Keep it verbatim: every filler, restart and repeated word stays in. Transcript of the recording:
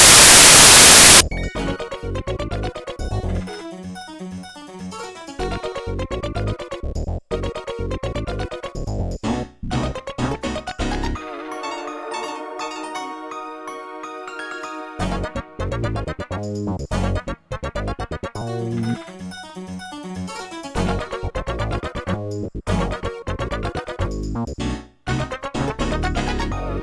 (no speech)